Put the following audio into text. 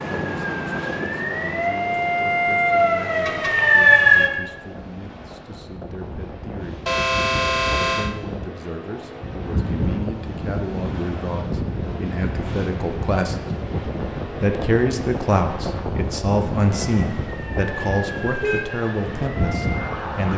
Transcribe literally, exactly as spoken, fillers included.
Observers, it was convenient to catalog their gods in antithetical classes. That carries the clouds, itself unseen, that calls forth the terrible tempest, and the